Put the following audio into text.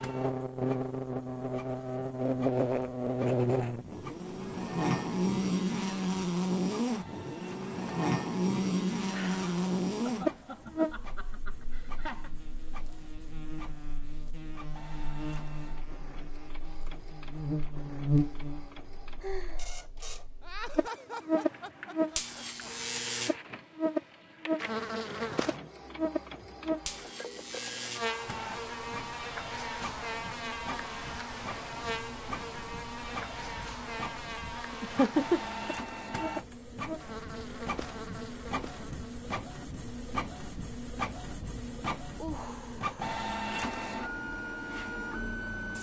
(no speech)